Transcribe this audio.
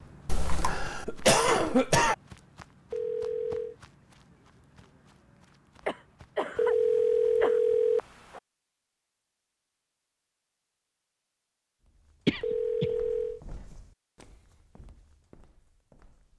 (no speech)